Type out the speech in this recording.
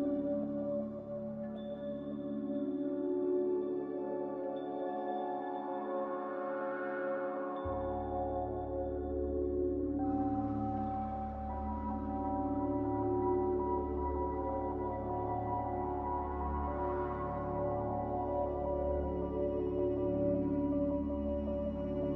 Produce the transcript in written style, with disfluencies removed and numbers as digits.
(no speech)